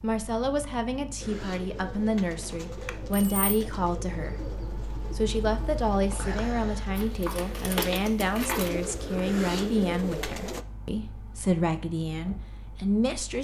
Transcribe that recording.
Marcella was having a tea party up in the nursery when Daddy called to her. So she left the dollies sitting around the tiny table and ran downstairs carrying Raggedy Ann with her. Said Raggedy Ann, and Mistress